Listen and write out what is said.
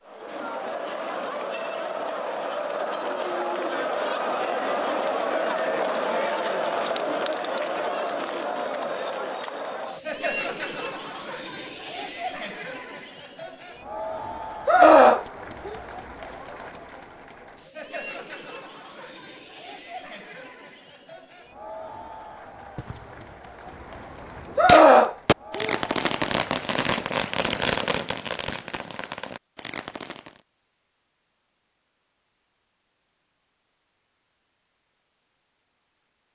(no speech)